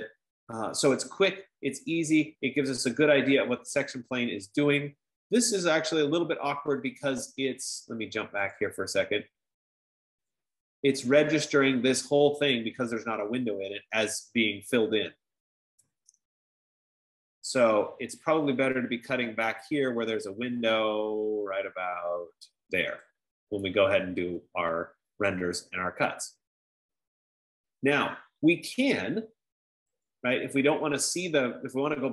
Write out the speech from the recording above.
So it's quick, it's easy. It gives us a good idea of what the section plane is doing. This is actually a little bit awkward because it's, let me jump back here for a second. It's registering this whole thing because there's not a window in it as being filled in. So it's probably better to be cutting back here where there's a window right about there when we go ahead and do our renders and our cuts. Now we can, right, if we don't want to see if we want to go